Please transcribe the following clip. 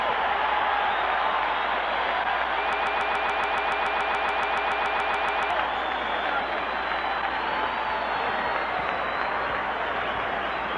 (no speech)